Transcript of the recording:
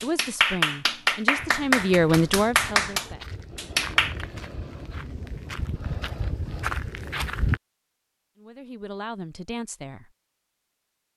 It was the spring, and just the time of year when the dwarves held their fete. And whether he would allow them to dance there.